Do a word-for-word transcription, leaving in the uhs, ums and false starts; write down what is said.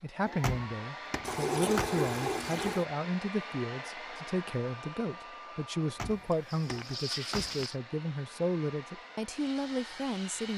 It happened one day that little Two-Eyes had to go out into the fields to take care of the goat, but she was still quite hungry because her sisters had given her so little to— My two lovely friends sitting